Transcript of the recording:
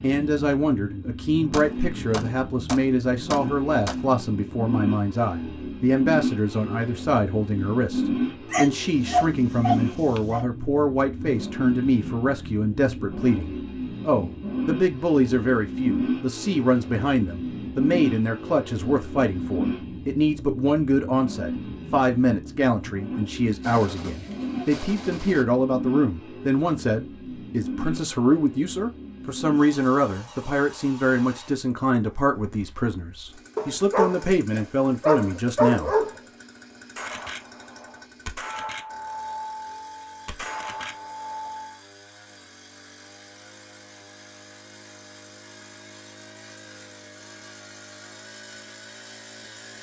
and as I wondered, a keen, bright picture of the hapless maid as I saw her last blossomed before my mind's eye, the ambassadors on either side holding her wrist, and she shrinking from them in horror while her poor white face turned to me for rescue and desperate pleading. Oh, the big bullies are very few. The sea runs behind them. The maid in their clutch is worth fighting for. It needs but one good onset, 5 minutes gallantry, and she is ours again. They peeped and peered all about the room. Then one said, "Is Princess Heru with you, sir?" For some reason or other, the pirate seemed very much disinclined to part with these prisoners. He slipped on the pavement and fell in front of me just now.